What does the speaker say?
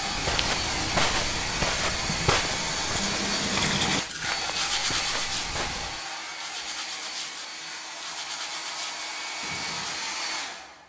(no speech)